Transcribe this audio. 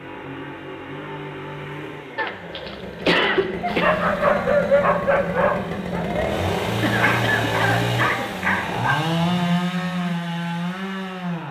(no speech)